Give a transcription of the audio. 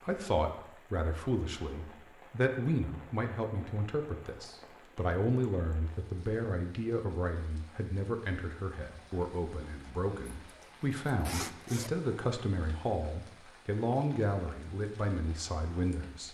I thought, rather foolishly, that Lena might help me to interpret this, but I only learned that the bare idea of writing had never entered her head, or open and broken. We found, instead of the customary hall, a long gallery lit by many side windows.